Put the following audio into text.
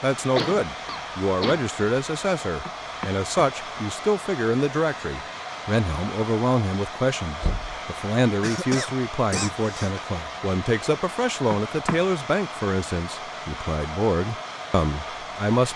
That's no good. You are registered as assessor, and as such, you still figure in the directory. Redhelm overwhelmed him with questions. The philanderer refused to reply before 10 o'clock. One takes up a fresh loan at the Taylor's Bank, for instance, replied Borg. I must